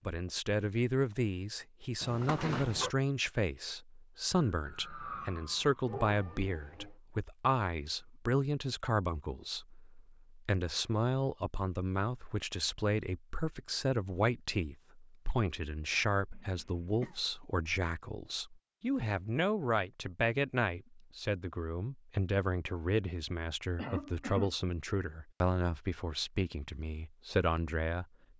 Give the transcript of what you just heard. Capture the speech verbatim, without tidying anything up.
But instead of either of these, he saw nothing but a strange face, sunburnt and encircled by a beard, with eyes brilliant as carbuncles, and a smile upon the mouth which displayed a perfect set of white teeth, pointed and sharp as the wolf's or jackal's. "You have no right to beg at night," said the groom, endeavoring to rid his master of the troublesome intruder. "Well enough before speaking to me," said Andrea,